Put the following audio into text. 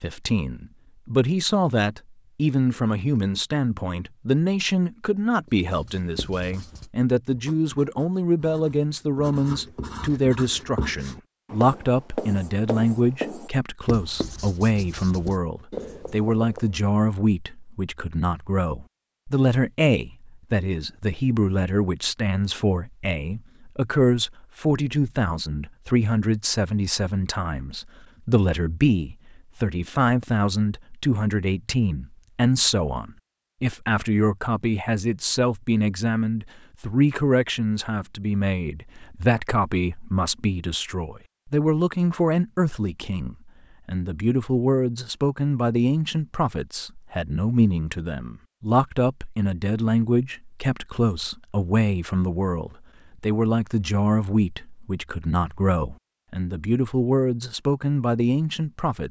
15. But he saw that, even from a human standpoint, the nation could not be helped in this way, and that the Jews would only rebel against the Romans to their destruction. Locked up in a dead language, kept close, away from the world, they were like the jar of wheat, which could not grow. The letter A, that is, the Hebrew letter which stands for A, occurs 42,377 times, the letter B, 35,218, and so on. If after your copy has itself been examined, 3 corrections have to be made. That copy must be destroyed. They were looking for an earthly king, and the beautiful words spoken by the ancient prophets had no meaning to them. Locked up in a dead language, kept close, away from the world, they were like the jar of wheat, which could not grow. And the beautiful words spoken by the ancient prophets